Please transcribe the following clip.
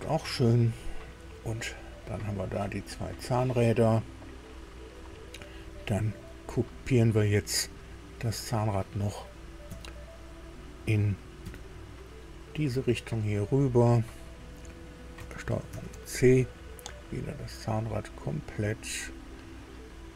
Auch schön. Und dann haben wir da die 2 Zahnräder. Dann kopieren wir jetzt das Zahnrad noch in diese Richtung hier rüber. Steuerung C. Wieder das Zahnrad komplett